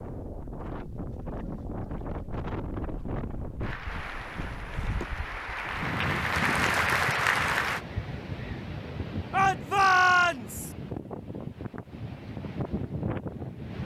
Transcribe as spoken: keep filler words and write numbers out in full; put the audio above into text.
Advance!